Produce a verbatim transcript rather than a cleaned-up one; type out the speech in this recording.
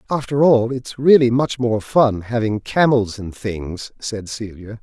"After all, it's really much more fun having camels and things," said Celia.